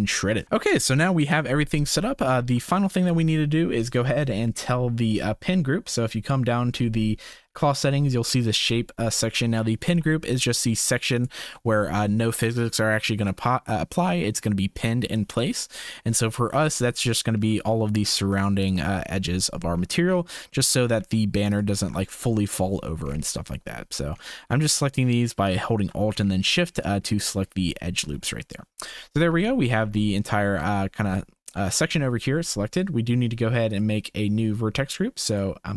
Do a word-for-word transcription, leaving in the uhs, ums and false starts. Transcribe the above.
and shred it. Okay, so now we have everything set up. Uh, the final thing that we need to do is go ahead and tell the uh, pin group. So if you come down to the claw settings, you'll see the shape uh, section. Now the pin group is just the section where uh, no physics are actually going to uh, apply. It's going to be pinned in place. And so for us, that's just going to be all of the surrounding uh, edges of our material, just so that the banner doesn't like fully fall over and stuff like that. So I'm just selecting these by holding Alt and then Shift uh, to select the edge loops right there. So there we go. We have the entire uh, kind of Uh, section over here selected. We do need to go ahead and make a new vertex group. So I'm